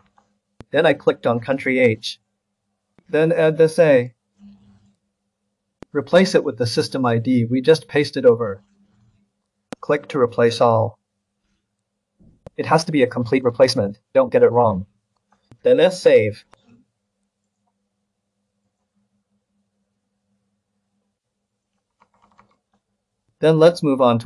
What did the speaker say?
Then I clicked on country H. Then add this A. Replace it with the system ID we just pasted over. Click to replace all. It has to be a complete replacement, don't get it wrong. Then save. Then let's move on to